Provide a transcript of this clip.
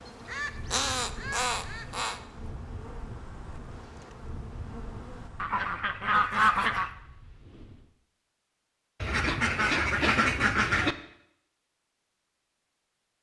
(no speech)